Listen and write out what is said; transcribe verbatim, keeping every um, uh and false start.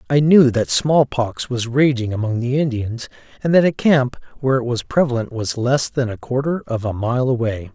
I knew that smallpox was raging among the Indians, and that a camp where it was prevalent was less than a quarter of a mile away.